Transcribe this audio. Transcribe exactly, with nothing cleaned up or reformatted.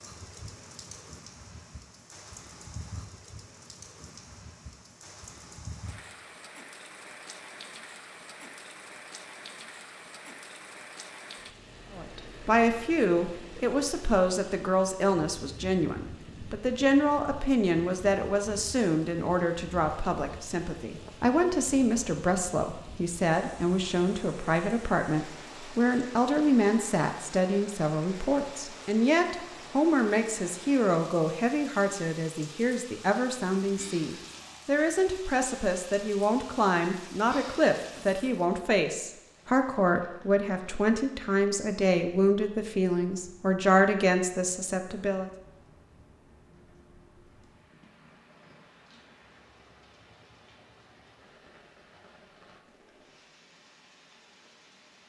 By a few, it was supposed that the girl's illness was genuine, but the general opinion was that it was assumed in order to draw public sympathy. "I went to see Mister Breslow," he said, and was shown to a private apartment where an elderly man sat studying several reports. And yet, Homer makes his hero go heavy-hearted as he hears the ever-sounding sea. There isn't a precipice that he won't climb, not a cliff that he won't face. Harcourt would have twenty times a day wounded the feelings or jarred against the susceptibility.